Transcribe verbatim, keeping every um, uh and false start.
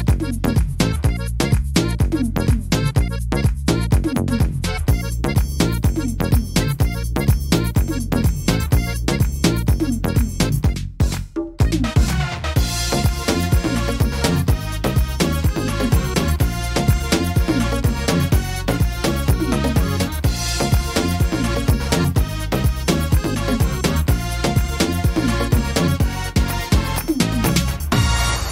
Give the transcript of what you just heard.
(no speech)